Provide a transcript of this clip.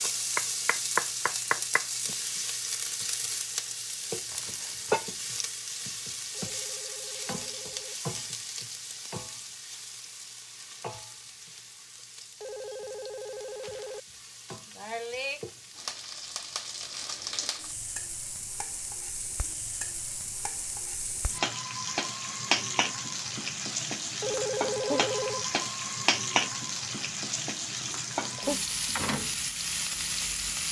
Garlic.